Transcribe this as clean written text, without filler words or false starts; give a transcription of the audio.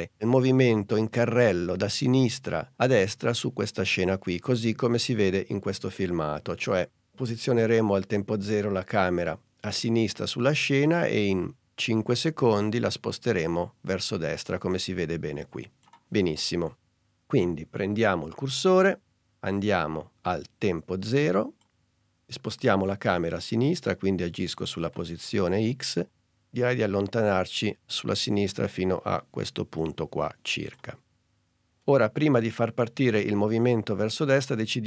il movimento in carrello da sinistra a destra su questa scena qui, così come si vede in questo filmato, cioè posizioneremo al tempo zero la camera a sinistra sulla scena e in 5 secondi la sposteremo verso destra, come si vede bene qui. Benissimo. Quindi prendiamo il cursore, andiamo al tempo zero, spostiamo la camera a sinistra, quindi agisco sulla posizione X, direi di allontanarci sulla sinistra fino a questo punto qua circa. Ora, prima di far partire il movimento verso destra, decidiamo